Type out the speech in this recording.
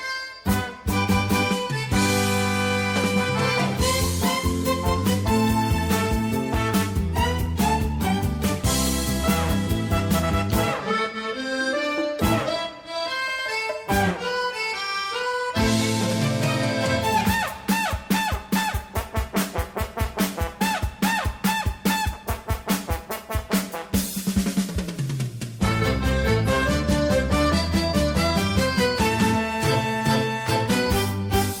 (no speech)